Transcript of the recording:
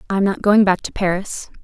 I'm not going back to Paris.